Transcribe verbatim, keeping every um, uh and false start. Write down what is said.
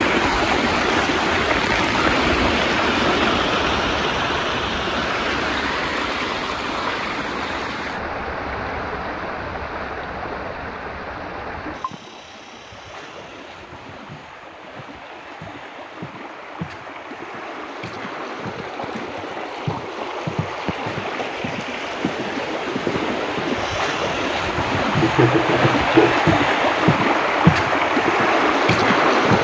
(no speech)